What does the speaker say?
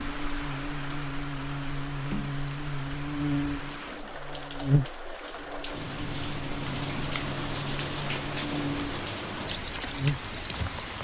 (no speech)